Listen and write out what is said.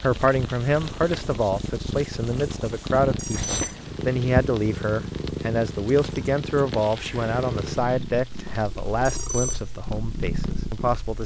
Her parting from him, hardest of all, took place in the midst of a crowd of people. Then he had to leave her, and as the wheels began to revolve, she went out on the side deck to have a last glimpse of the home faces. Impossible to